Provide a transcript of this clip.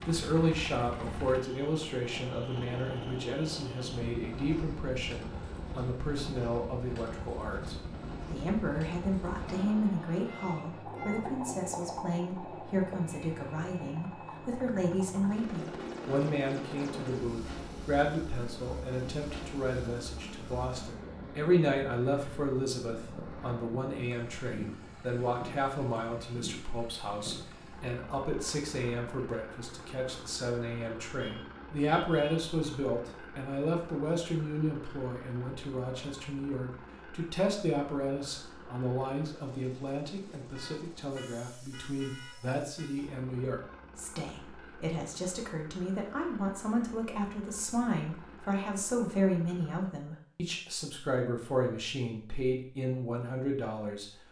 This early shot affords an illustration of the manner in which Edison has made a deep impression on the personnel of the electrical arts. The Emperor had them brought to him in the great hall, where the princess was playing Here Comes the Duke a-Riding with her ladies in waiting. One man came to the booth, grabbed a pencil, and attempted to write a message to Boston. Every night I left for Elizabeth on the 1 a.m. train, then walked half a mile to Mr. Pope's house, and up at 6 a.m. for breakfast to catch the 7 a.m. train. The apparatus was built, and I left the Western Union employ and went to Rochester, New York, to test the apparatus on the lines of the Atlantic and Pacific Telegraph between that city and New York. Stay. It has just occurred to me that I want someone to look after the swine, for I have so very many of them. Each subscriber for a machine paid in $100